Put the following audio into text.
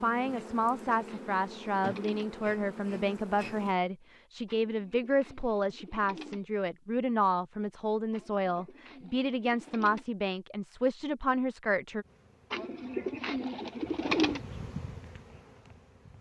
Spying a small sassafras shrub leaning toward her from the bank above her head, she gave it a vigorous pull as she passed and drew it, root and all, from its hold in the soil, beat it against the mossy bank, and swished it upon her skirt to